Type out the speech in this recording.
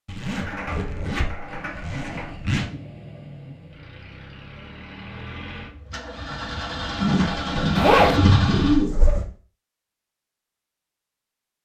(no speech)